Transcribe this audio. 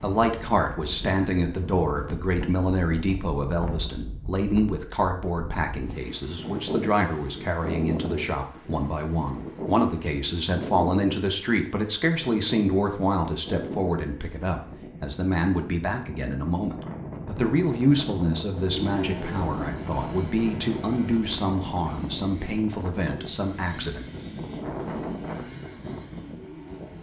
A light cart was standing at the door of the great millinery depot of Elveston, laden with cardboard packing cases, which the driver was carrying into the shop one by one. One of the cases had fallen into the street, but it scarcely seemed worthwhile to step forward and pick it up, as the man would be back again in a moment. But the real usefulness of this magic power, I thought, would be to undo some harm, some painful event, some accident.